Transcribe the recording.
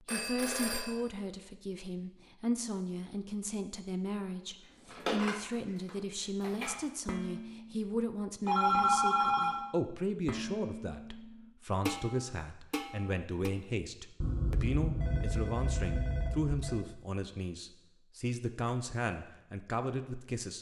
He first implored her to forgive him and Sonia and consent to their marriage, and he threatened that if she molested Sonia, he would at once marry her secretly. Oh, pray be assured of that. Franz took his hat and went away in haste. Peppino, instead of answering, threw himself on his knees, seized the Count's hand and covered it with kisses.